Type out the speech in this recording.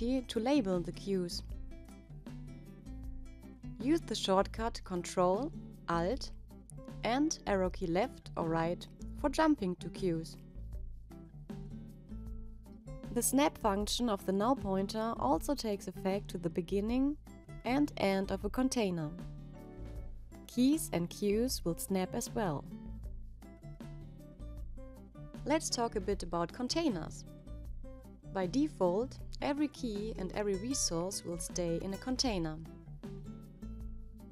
key to label the cues. Use the shortcut Ctrl, Alt and arrow key left or right for jumping to cues. The snap function of the now pointer also takes effect to the beginning and end of a container. Keys and cues will snap as well. Let's talk a bit about containers. By default, every key and every resource will stay in a container.